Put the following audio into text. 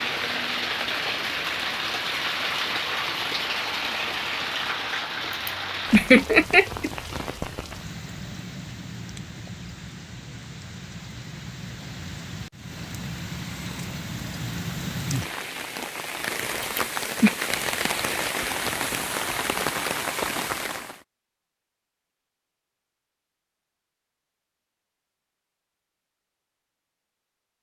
(no speech)